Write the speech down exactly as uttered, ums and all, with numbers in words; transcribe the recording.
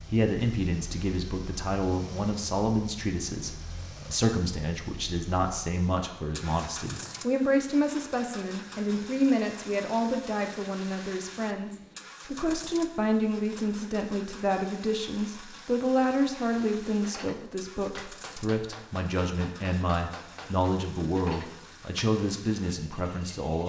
He had the impudence to give his book the title of one of Solomon's treatises, a circumstance which does not say much for his modesty. We embraced him as a specimen, and in three minutes we had all but died for one another as friends. The question of binding leads incidentally to that of editions, though the latter is hardly within the scope of this book. Thrift, my judgment, and my knowledge of the world, I chose this business in preference to all